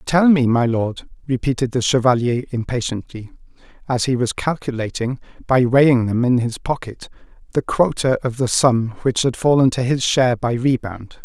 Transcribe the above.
"Tell me, my lord," repeated the Chevalier impatiently, as he was calculating, by weighing them in his pocket, the quota of the sum which had fallen to his share by rebound.